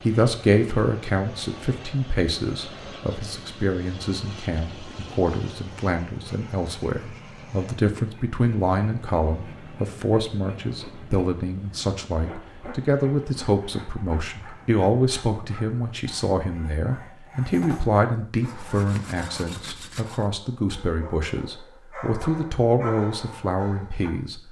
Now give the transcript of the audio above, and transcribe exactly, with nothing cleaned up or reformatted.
He thus gave her accounts at fifteen paces of his experiences in camp, in quarters, in Flanders, and elsewhere, of the difference between line and column, of forced marches, billeting, and such like, together with his hopes of promotion. She always spoke to him when she saw him there, and he replied in deep, firm accents across the gooseberry bushes, or through the tall rows of flowering peas,